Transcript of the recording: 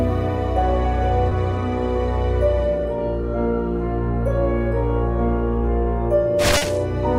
(no speech)